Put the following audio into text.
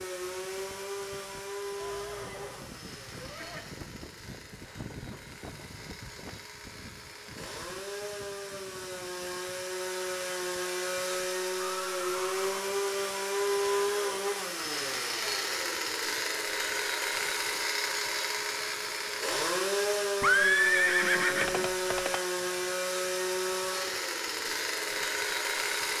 (no speech)